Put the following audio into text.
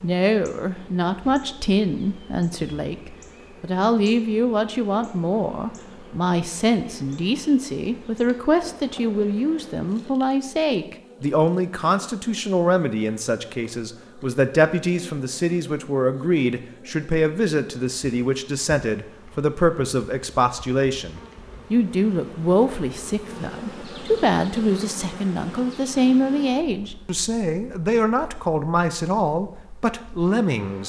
"No, not much tin," answered Lake, "but I'll leave you what you want more, my sense and decency, with a request that you will use them for my sake." The only constitutional remedy in such cases was that deputies from the cities which were agreed should pay a visit to the city which dissented for the purpose of expostulation. "You do look woefully sick, though. Too bad to lose a second uncle at the same early age." "To say, they are not called mice at all, but lemmings.